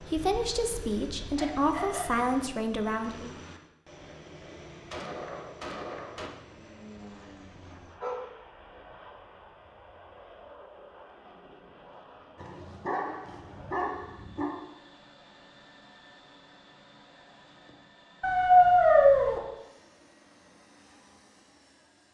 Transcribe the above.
He finished his speech, and an awful silence reigned around him.